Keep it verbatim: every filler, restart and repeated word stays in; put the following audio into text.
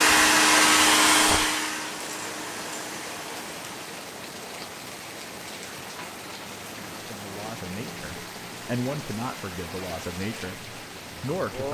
The laws of nature. And one cannot forgive the laws of nature, nor can